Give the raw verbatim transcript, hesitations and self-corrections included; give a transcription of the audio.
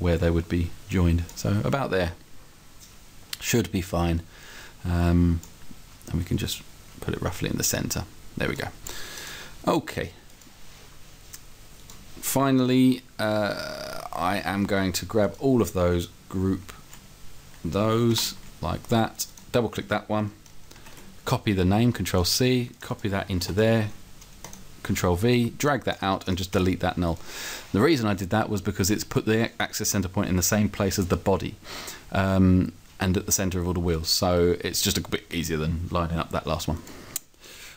where they would be joined. So about there should be fine. Um, and we can just put it roughly in the center. There we go. Okay. Finally, uh, I am going to grab all of those, group those like that, double click that one, copy the name, Control C, copy that into there, Control V, drag that out and just delete that null. The reason I did that was because it's put the axis center point in the same place as the body um, and at the center of all the wheels. So it's just a bit easier than lining up that last one.